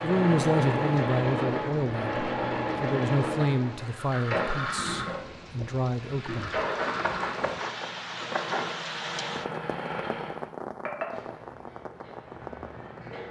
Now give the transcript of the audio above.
The room was lighted only by a little oil lamp, for there was no flame to the fire of peats and dried oak bark.